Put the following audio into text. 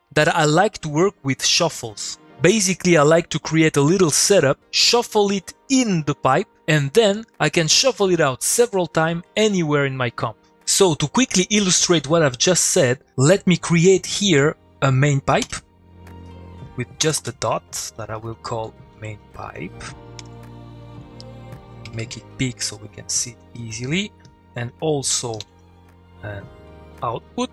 that I like to work with shuffles. Basically, I like to create a little setup, shuffle it in the pipe, and then I can shuffle it out several times anywhere in my comp. So to quickly illustrate what I've just said, let me create here a main pipe with just a dot that I will call main pipe. Make it big so we can see it easily, and also an output.